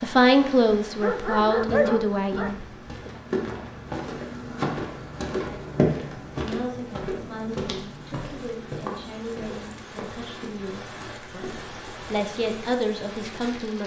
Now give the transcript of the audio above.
The fine clothes were plowed into the wagon. Nels again smiled again, took the whip and shiny reins, and touched the mules. Lest yet others of his company